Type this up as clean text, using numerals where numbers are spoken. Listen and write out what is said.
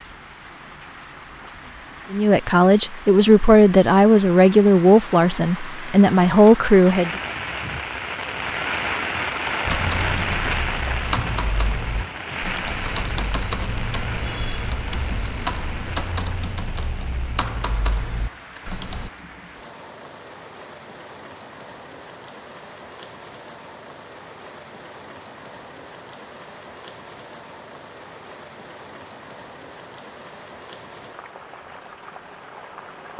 when you at college it was reported that I was a regular Wolf Larsen and that my whole crew had